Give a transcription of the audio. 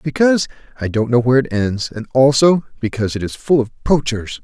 because I don't know where it ends, and also because it is full of poachers.